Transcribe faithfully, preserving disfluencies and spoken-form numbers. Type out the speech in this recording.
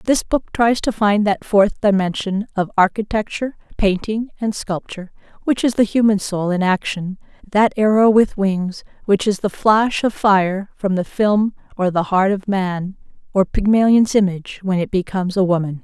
This book tries to find that fourth dimension of architecture, painting, and sculpture, which is the human soul in action, that arrow with wings, which is the flash of fire from the film or the heart of man, or Pygmalion's image when it becomes a woman.